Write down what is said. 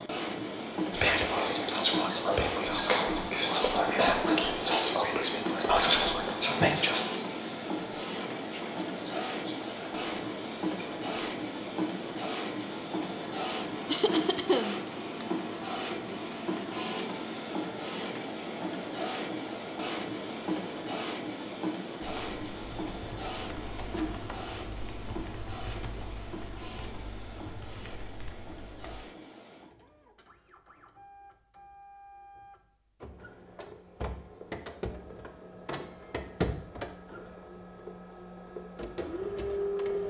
(no speech)